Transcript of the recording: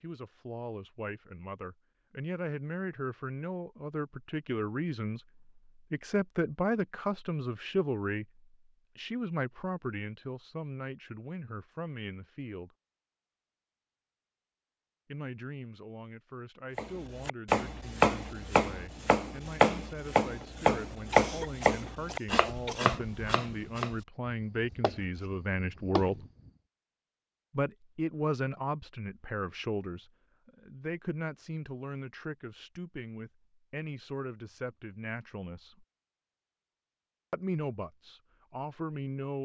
She was a flawless wife and mother, and yet I had married her for no other particular reasons, except that by the customs of chivalry she was my property until some knight should win her from me in the field. In my dreams along at first I still wandered 13 centuries away, and my unsatisfied spirit went calling and harking all up and down the unreplying vacancies of a vanished world. But it was an obstinate pair of shoulders. They could not seem to learn the trick of stooping with any sort of deceptive naturalness. Cut me no buts. Offer me no